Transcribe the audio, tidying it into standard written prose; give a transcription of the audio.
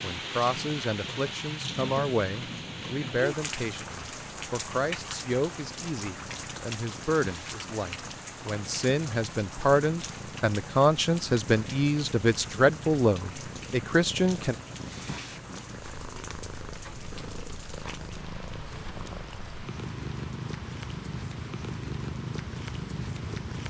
When crosses and afflictions come our way, we bear them patiently, for Christ's yoke is easy, and his burden is light. When sin has been pardoned, and the conscience has been eased of its dreadful load, a Christian can